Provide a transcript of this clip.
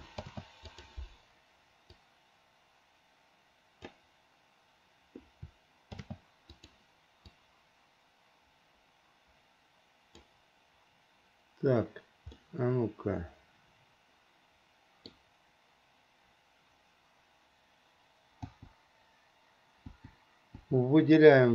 Так, а ну-ка. Выделяем